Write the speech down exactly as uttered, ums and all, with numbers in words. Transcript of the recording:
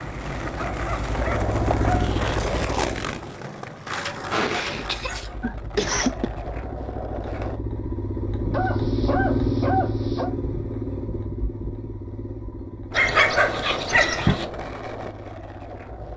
(no speech)